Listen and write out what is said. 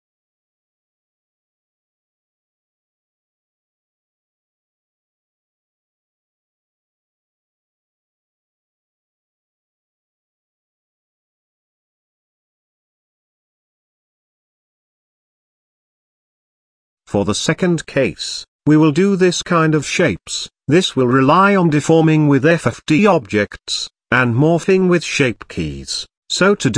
For the second case, we will do this kind of shapes. This will rely on deforming with FFT objects, and morphing with shape keys. So to